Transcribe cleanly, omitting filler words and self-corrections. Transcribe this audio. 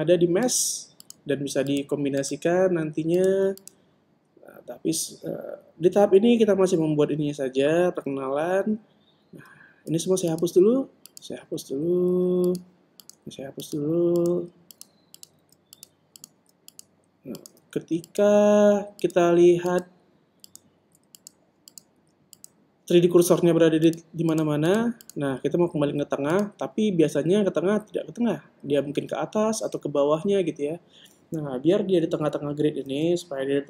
ada di mesh dan bisa dikombinasikan nantinya. Nah, tapi di tahap ini kita masih membuat ini saja, perkenalan. Nah, ini semua saya hapus dulu. Saya hapus dulu. Nah, ketika kita lihat 3D kursornya berada di mana-mana, nah kita mau kembali ke tengah, tapi biasanya ke tengah tidak ke tengah, dia mungkin ke atas atau ke bawahnya gitu ya. Nah, biar dia di tengah-tengah grid ini, supaya dia